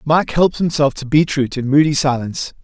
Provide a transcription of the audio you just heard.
Mike helps himself to beetroot in moody silence.